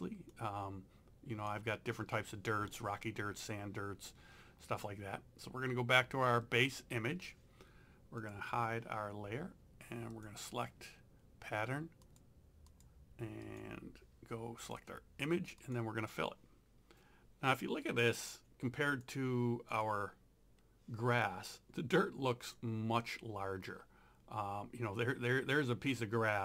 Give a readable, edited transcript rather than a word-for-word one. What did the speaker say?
You know, I've got different types of dirts, rocky dirts, sand dirts, stuff like that. So we're going to go back to our base image. We're going to hide our layer, and we're going to select pattern and go select our image, and then we're going to fill it. Now if you look at this compared to our grass, the dirt looks much larger. You know, there's a piece of grass